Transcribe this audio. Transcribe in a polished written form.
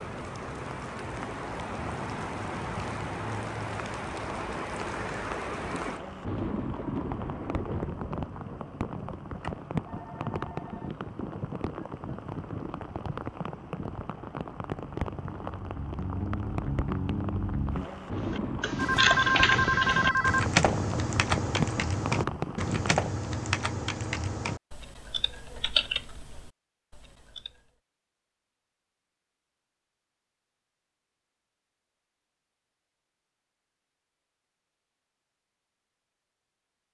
(no speech)